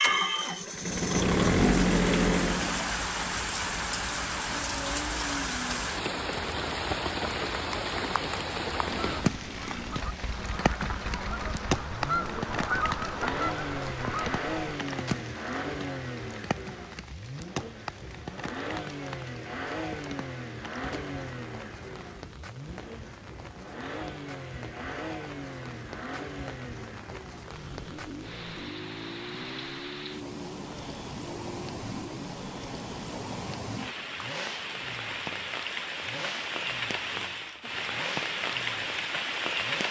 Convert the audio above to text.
(no speech)